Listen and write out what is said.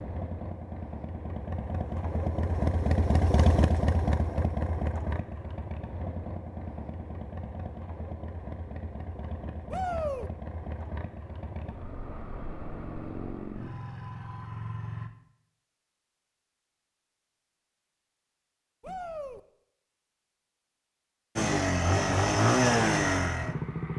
(no speech)